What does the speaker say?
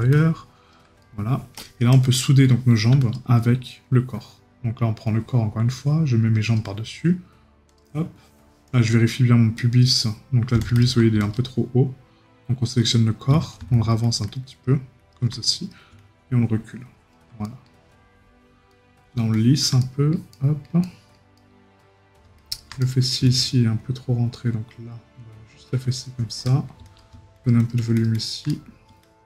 l'intérieur. Voilà. Et là, on peut souder donc nos jambes avec le corps. Donc là, on prend le corps encore une fois. Je mets mes jambes par-dessus. Hop. Là, je vérifie bien mon pubis. Donc là, le pubis, vous voyez, il est un peu trop haut. Donc on sélectionne le corps. On le ravance un tout petit peu, comme ceci. Et on le recule. Voilà. Là, on le lisse un peu. Hop. Le fessier ici est un peu trop rentré. Donc là, on va juste la fessier comme ça. Donner un peu de volume ici.